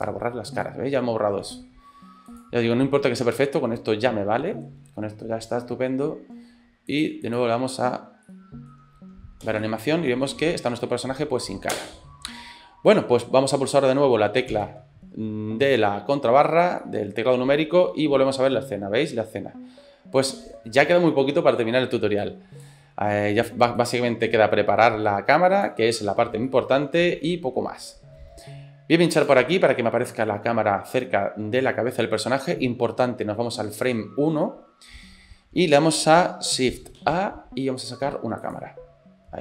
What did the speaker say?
para borrar las caras. ¿Veis? Ya hemos borrado eso. Ya os digo, no importa que sea perfecto, con esto ya me vale. Con esto ya está estupendo. Y de nuevo le vamos a dar animación y vemos que está nuestro personaje pues sin cara. Bueno, pues vamos a pulsar de nuevo la tecla de la contrabarra del teclado numérico y volvemos a ver la escena. ¿Veis? La escena. Pues ya queda muy poquito para terminar el tutorial. Ya básicamente queda preparar la cámara, que es la parte importante, y poco más. Voy a pinchar por aquí para que me aparezca la cámara cerca de la cabeza del personaje. Importante, nos vamos al frame 1 y le damos a Shift A y vamos a sacar una cámara.